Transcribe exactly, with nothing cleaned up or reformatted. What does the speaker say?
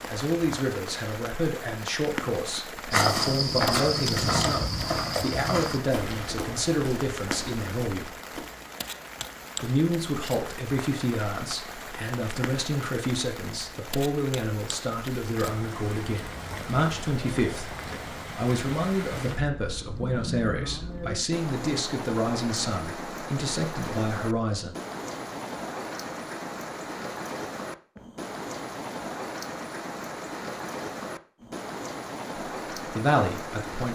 As all these rivers have a rapid and short course and are formed by melting of the snow, the hour of the day makes a considerable difference in their volume. The mules would halt every fifty yards, and after resting for a few seconds, the poor willing animals started of their own accord again. March twenty-fifth. I was reminded of the Pampas of Buenos Aires by seeing the disk of the rising sun intersected by a horizon. The valley at the point